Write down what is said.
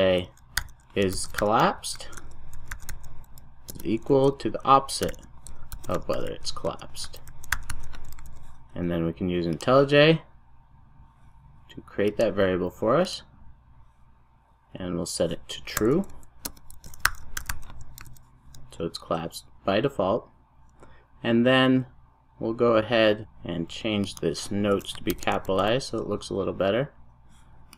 is collapsed is equal to the opposite of whether it's collapsed. And then we can use IntelliJ to create that variable for us, and we'll set it to true, so it's collapsed by default. And then we'll go ahead and change this notes to be capitalized so it looks a little better.